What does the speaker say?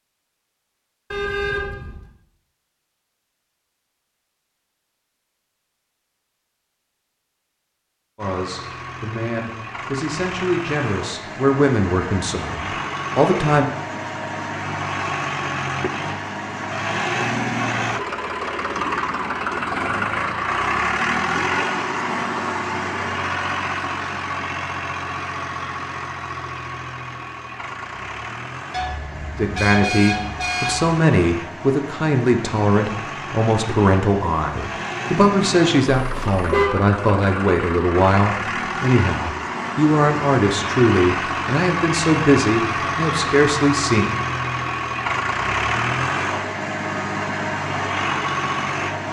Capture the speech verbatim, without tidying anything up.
Was, the man, was essentially generous where women were concerned. All the time. Vanity of so many with a kindly, tolerant, almost parental eye. The butler says she's out calling, but I thought I'd wait a little while. Anyhow, you are an artist truly, and I have been so busy I have scarcely seen you.